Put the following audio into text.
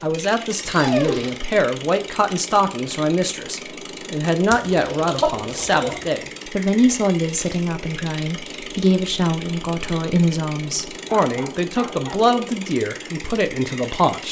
I was at this time knitting a pair of white cotton stockings for my mistress, and had not yet wrought upon a Sabbath day. But when he saw Liz sitting up and crying, he gave a shout and caught her in his arms. Barney, they took the blood of the deer and put it into the pot.